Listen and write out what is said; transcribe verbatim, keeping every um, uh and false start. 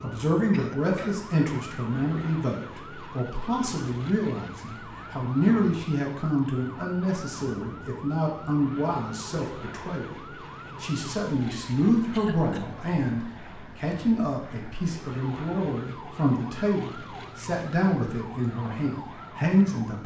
observing the breathless interest her manner evoked, or possibly realizing how nearly she had come to an unnecessary if not unwise self-betrayal, she suddenly smoothed her brow and, catching up a piece of embroidery from the table, sat down with it in her hand. "Hangs in the